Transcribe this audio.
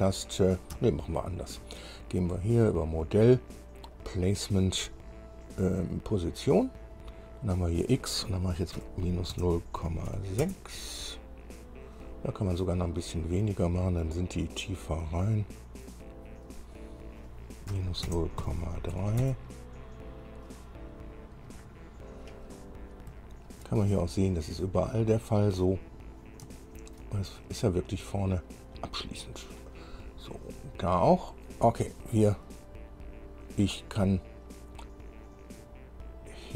Taste, ne, machen wir anders. Gehen wir hier über Modell, Placement, Position. Dann haben wir hier X und dann mache ich jetzt minus 0,6. Da kann man sogar noch ein bisschen weniger machen, dann sind die tiefer rein. Minus 0,3. Kann man hier auch sehen, das ist überall der Fall so. Das ist ja wirklich vorne abschließend. So, da auch. Okay, hier. Ich kann